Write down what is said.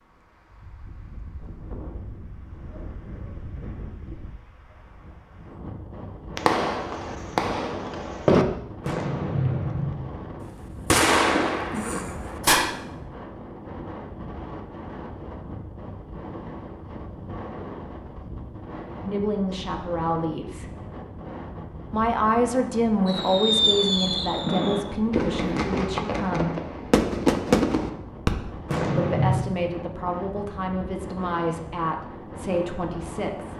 Nibbling the chaparral leaves. My eyes are dim with always gazing into that devil's pincushion through which you come. I would have estimated the probable time of its demise at, say, 26.